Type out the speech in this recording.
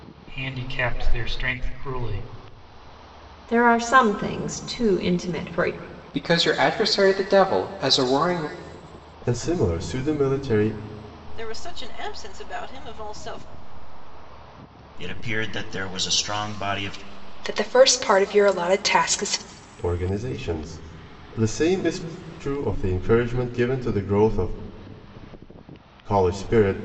handicapped their strength cruelly. There are some things too intimate for you. Because your adversary the devil, as a roaring... and similar pseudo-military... There was such an absence about him of all self... It appeared that there was a strong body of... that the first part of your allotted task is... organizations. The same is true of the encouragement given to the growth of college spirit